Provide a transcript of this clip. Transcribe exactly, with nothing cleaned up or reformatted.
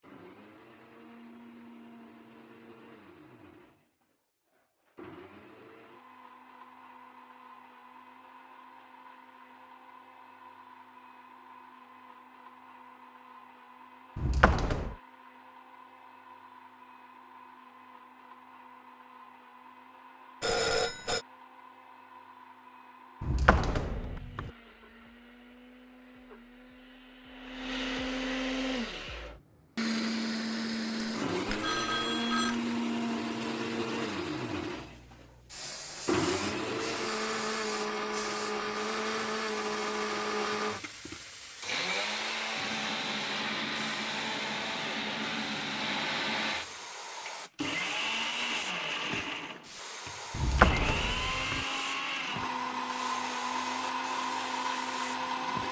(no speech)